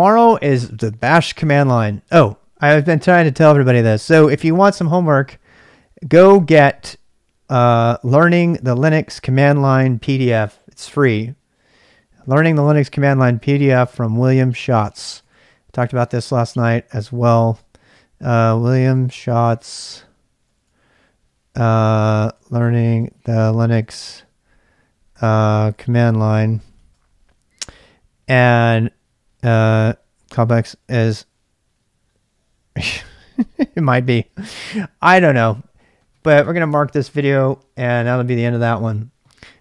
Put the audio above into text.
Tomorrow is the bash command line. Oh, I've been trying to tell everybody this. So if you want some homework, go get Learning the Linux Command Line PDF. It's free. Learning the Linux Command Line PDF from William Schatz. I talked about this last night as well. William Schatz, Learning the Linux Command Line. And complex is, it might be. I don't know. But we're going to mark this video, and that'll be the end of that one.